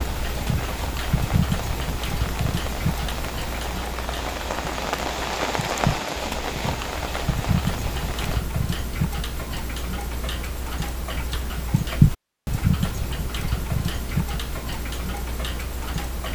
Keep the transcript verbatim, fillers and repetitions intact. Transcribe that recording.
(no speech)